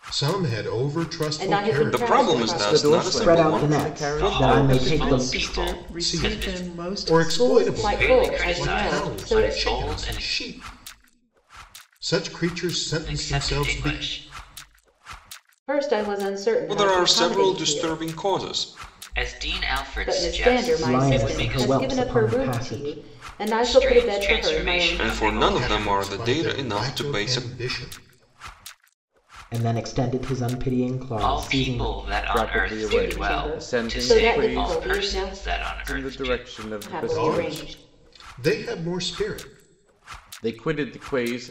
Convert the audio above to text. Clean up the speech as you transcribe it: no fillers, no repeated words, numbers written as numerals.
Some had over-trustful characters. The problem is that it's not a simple one. That I may take them or exploitable, like cows, chickens, and sheep. Such creatures sentence themselves to be... First I was uncertain. Well, there are several disturbing causes. As Dean Alford suggests, it would make us given up her room to me, and I shall put a bed for her in my own. And for none of them are the data enough to base ambition. And then extended his unpitying claws. All people that on Earth do dwell, to save all persons that on Earth in the direction of the Pacific. They have more spirit. They quitted the quays